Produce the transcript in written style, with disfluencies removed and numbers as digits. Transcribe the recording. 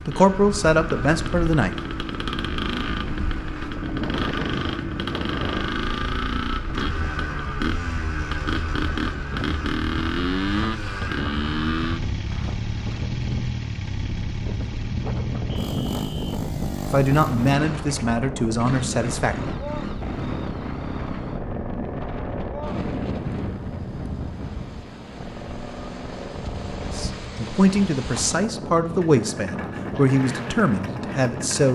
The corporal sat up the best part of the night. If I do not manage this matter to His Honor's satisfaction. Pointing to the precise part of the waistband where he was determined to have it so